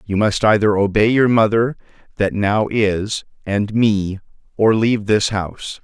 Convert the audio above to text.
You must either obey your mother that now is, and me, or leave this house.